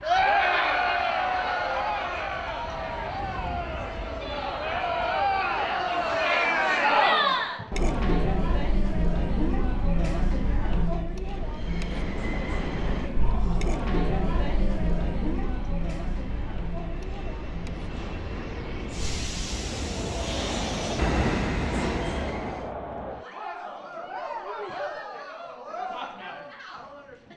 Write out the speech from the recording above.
(no speech)